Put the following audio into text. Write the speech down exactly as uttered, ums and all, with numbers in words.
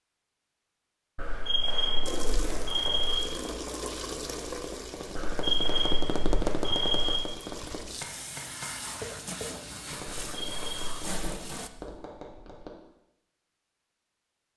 (no speech)